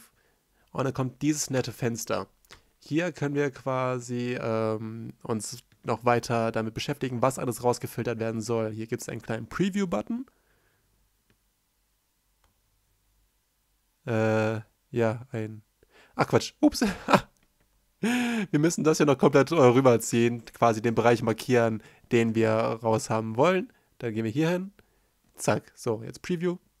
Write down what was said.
Und dann kommt dieses nette Fenster. Hier können wir quasi uns noch weiter damit beschäftigen, was alles rausgefiltert werden soll. Hier gibt es einen kleinen Preview-Button. Ach Quatsch, ups. Wir müssen das ja noch komplett rüberziehen, quasi den Bereich markieren, den wir raus haben wollen. Dann gehen wir hier hin. Zack, so, jetzt Preview.